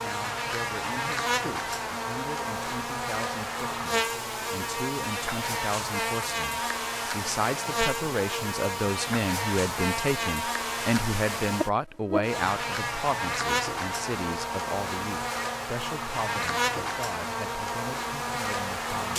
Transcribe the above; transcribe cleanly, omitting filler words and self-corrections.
However, in his troops, 120,000 footmen and 20,000 horsemen, besides the preparations of those men who had been taken, and who had been brought away out of the provinces and cities of all the youth. Special providence of God had prevented him committing the crime